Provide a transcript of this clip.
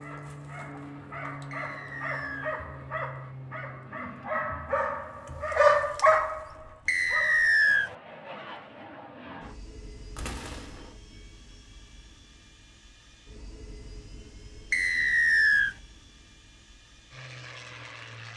(no speech)